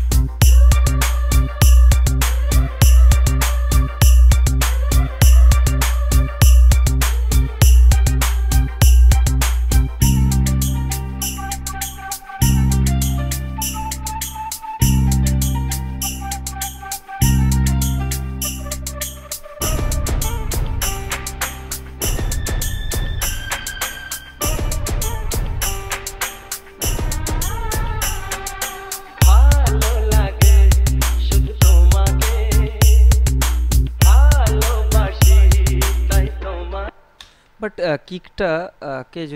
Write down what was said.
but কিকটা K